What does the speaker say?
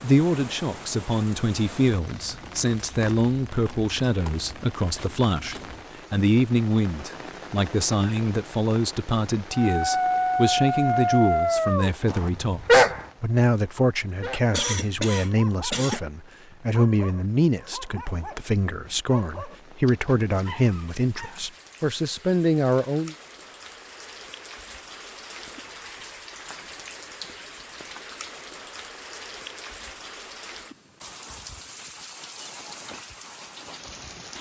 The ordered shocks upon 20 fields sent their long purple shadows across the flush, and the evening wind, like the sighing that follows departed tears, was shaking the jewels from their feathery tops. But now that fortune had cast in his way a nameless orphan, at whom even the meanest could point the finger of scorn, he retorted on him with interest. For suspending our own...